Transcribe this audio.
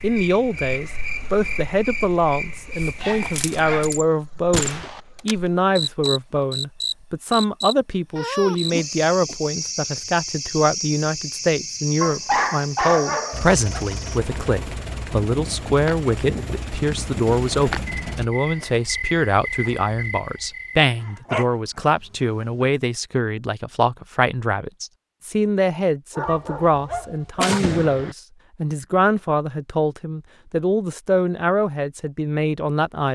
In the old days, both the head of the lance and the point of the arrow were of bone. Even knives were of bone, but some other people surely made the arrow points that are scattered throughout the United States and Europe, I am told. Presently, with a click, a little square wicket that pierced the door was opened, and a woman's face peered out through the iron bars. Bang! The door was clapped to, and away they scurried like a flock of frightened rabbits. Seen their heads above the grass and tiny willows, and his grandfather had told him that all the stone arrowheads had been made on that island.